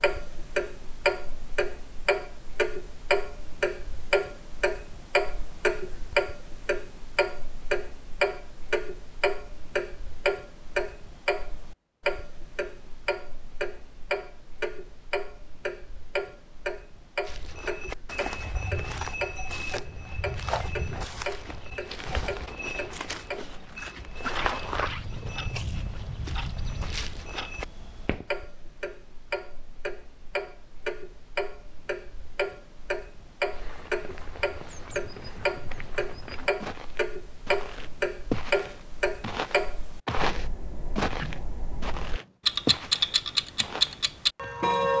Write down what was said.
(no speech)